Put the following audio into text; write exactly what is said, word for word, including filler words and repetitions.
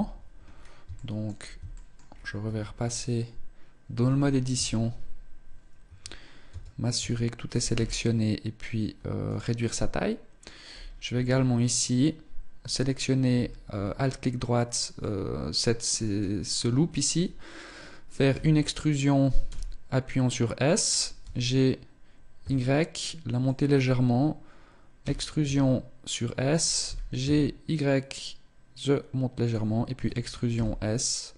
Donc je vais repasser dans le mode édition, m'assurer que tout est sélectionné et puis euh, réduire sa taille. Je vais également ici sélectionner euh, Alt-clic droite euh, cette, ce loop ici, faire une extrusion appuyant sur S, G, Y, la monter légèrement, extrusion sur S, G, Y, je monte légèrement, et puis extrusion S,